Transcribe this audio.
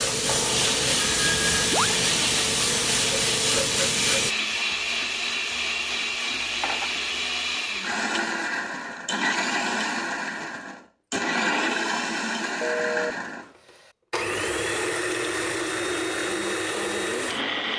(no speech)